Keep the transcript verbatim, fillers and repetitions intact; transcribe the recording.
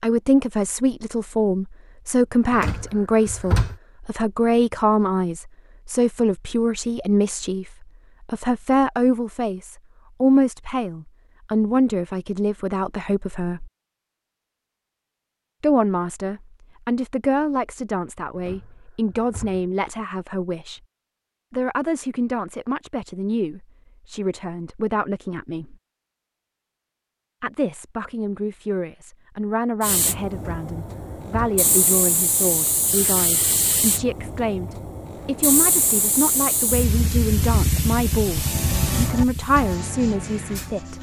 I would think of her sweet little form, so compact and graceful, of her grey, calm eyes, so full of purity and mischief, of her fair oval face, almost pale, and wonder if I could live without the hope of her. Go on, master, and if the girl likes to dance that way, in God's name let her have her wish. There are others who can dance it much better than you, she returned, without looking at me. At this, Buckingham grew furious, and ran around ahead of Brandon, valiantly drawing his sword, big eyes, and she exclaimed, "If your Majesty does not like the way we do and dance at my ball, you can retire as soon as you see fit."